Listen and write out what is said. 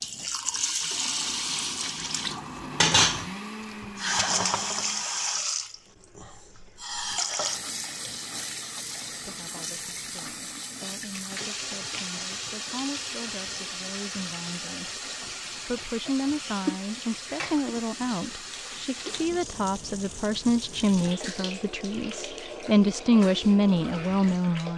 But pushing them aside and stepping a little out, she could see the tops of the parsonage chimneys above the trees, and distinguish many a well-known line.